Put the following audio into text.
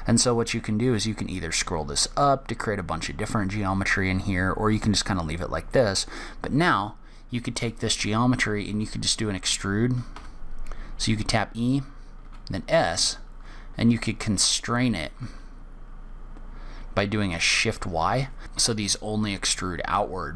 And so what you can do is you can either scroll this up to create a bunch of different geometry in here, or you can just kind of leave it like this. But now you could take this geometry and you could just do an extrude. So you could tap E, then S, and you could constrain it by doing a Shift Y. So these only extrude outward.